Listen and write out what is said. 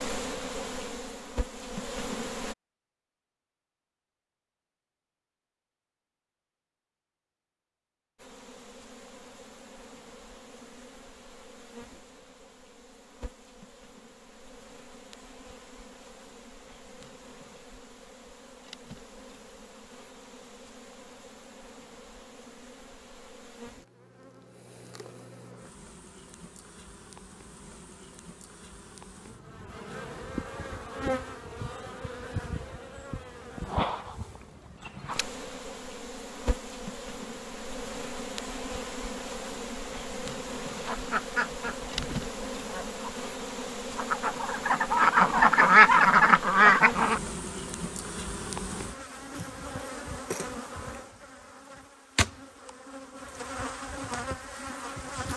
(no speech)